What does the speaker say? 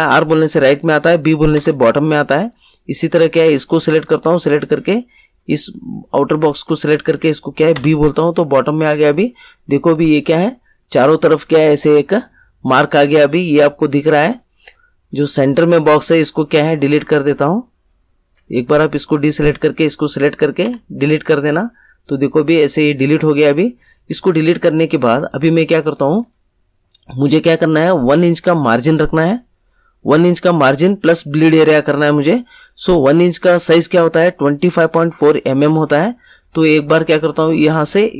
Are बोलने से right में आता है, बी बोलने से बॉटम में आता है। इसी तरह क्या है, इसको सिलेक्ट करता हूँ, सिलेक्ट करके इस आउटर बॉक्स को सिलेक्ट करके इसको क्या है बी बोलता हूँ तो बॉटम में आ गया। अभी देखो अभी ये क्या है, चारों तरफ क्या है ऐसे एक मार्क आ गया। अभी ये आपको दिख रहा है। जो सेंटर में बॉक्स है इसको क्या है डिलीट कर देता हूँ। एक बार आप इसको डीसिलेक्ट करके इसको सिलेक्ट करके डिलीट कर देना, तो देखो भी ऐसे ये डिलीट हो गया। अभी इसको डिलीट करने के बाद अभी मैं क्या करता हूँ, मुझे क्या करना है 1 इंच का मार्जिन रखना है, 1 इंच का मार्जिन प्लस ब्लीड एरिया करना है मुझे। सो 1 इंच का साइज क्या होता है 25.4 mm होता है। तो एक बार क्या करता हूँ, यहाँ से